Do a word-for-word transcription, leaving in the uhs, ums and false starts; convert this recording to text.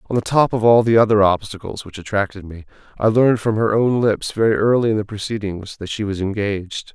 On the top of all the other obstacles which attracted me, I learned from her own lips very early in the proceedings that she was engaged.